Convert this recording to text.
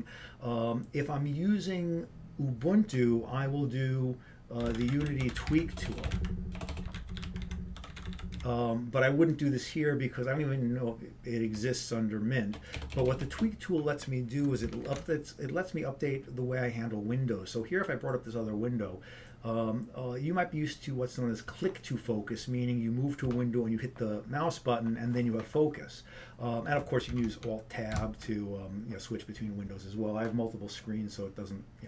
If I'm using Ubuntu, I will do the Unity tweak tool. But I wouldn't do this here because I don't even know if it exists under Mint. But what the tweak tool lets me do is it lets me update the way I handle windows. So here, if I brought up this other window, you might be used to what's known as click to focus, meaning you move to a window and you hit the mouse button and then you have focus. And of course, you can use Alt-Tab to switch between windows as well. I have multiple screens, so it doesn't